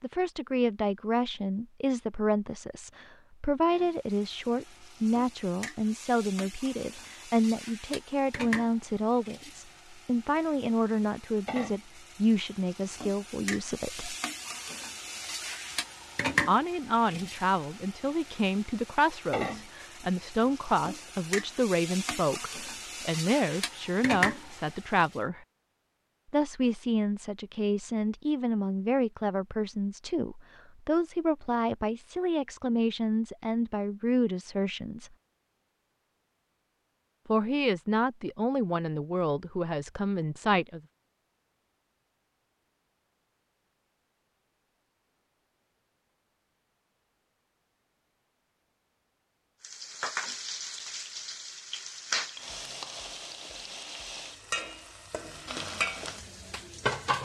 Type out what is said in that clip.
The first degree of digression is the parenthesis, provided it is short, natural, and seldom repeated, and that you take care to announce it always. And finally, in order not to abuse it, you should make a skillful use of it. On and on he traveled until he came to the crossroads, and the stone cross of which the raven spoke. And there, sure enough, sat the traveler. Thus we see in such a case, and even among very clever persons too, those who reply by silly exclamations and by rude assertions. For he is not the only one in the world who has come in sight of the